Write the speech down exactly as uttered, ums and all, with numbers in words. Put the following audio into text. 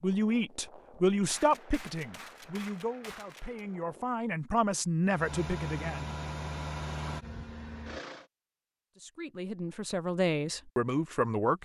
Will you eat? Will you stop picketing? Will you go without paying your fine and promise never to picket again? Discreetly hidden for several days. Removed from the work?